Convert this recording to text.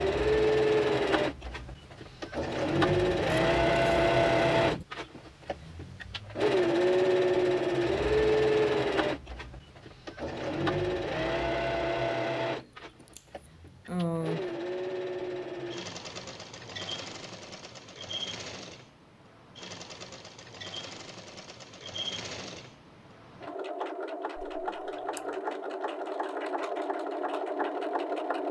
(no speech)